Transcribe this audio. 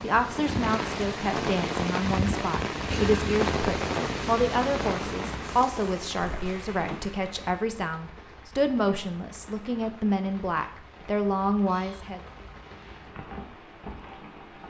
The officer's mouth still kept dancing on one spot, but his ears pricked, while the other horses, also with sharp ears erect to catch every sound, stood motionless, looking at the men in black, their long wise heads